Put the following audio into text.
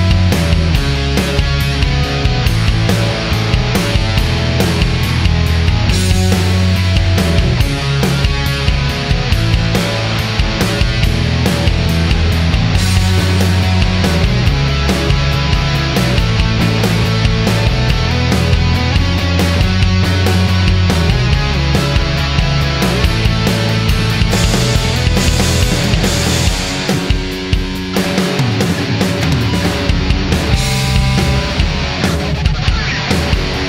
(no speech)